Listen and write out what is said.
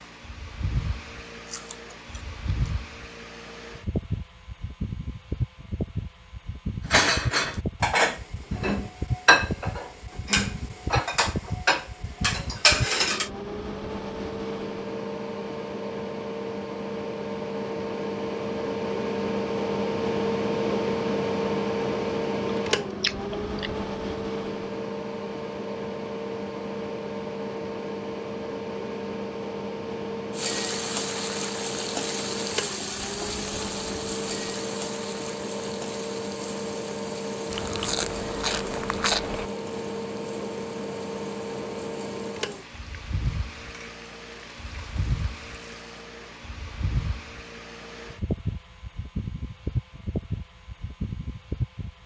(no speech)